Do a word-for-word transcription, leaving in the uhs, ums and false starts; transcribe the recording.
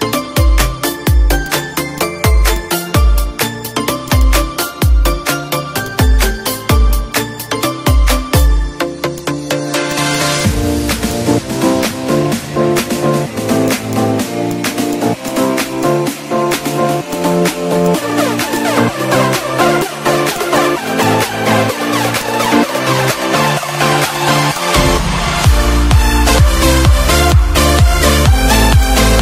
(no speech)